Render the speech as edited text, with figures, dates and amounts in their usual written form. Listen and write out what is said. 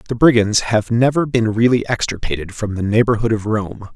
The brigands have never been really extirpated from the neighborhood of Rome.